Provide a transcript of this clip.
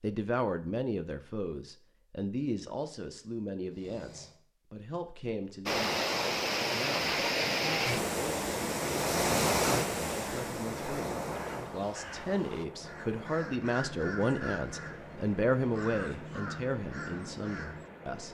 They devoured many of their foes, and these also slew many of the ants. But help came to the ants, whilst 10 apes could hardly master one ant, and bear him away and tear him in sunder. Yes.